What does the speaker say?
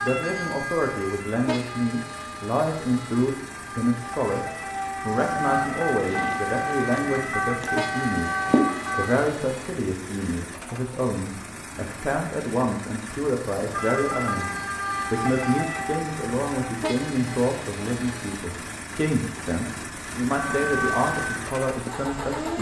The Belgian authority with language needs lies in truth in its scholars, who recognizing always that every language possesses its unique, the very fastidious unique of its own, expands at once and purifies very elements, which must needs change along with the changing thoughts of living people. Change, then. We might say that the art of the scholar is a concept